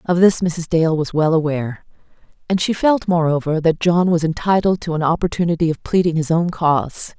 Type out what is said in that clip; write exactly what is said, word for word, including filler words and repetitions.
Of this Missus Dale was well aware, and she felt, moreover, that John was entitled to an opportunity of pleading his own cause,